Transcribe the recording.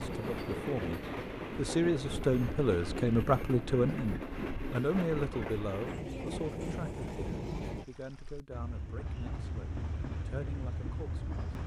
But before me, the series of stone pillars came abruptly to an end, and only a little below, a sort of track appeared, which began to go down a breakneck slope, turning like a corkscrew.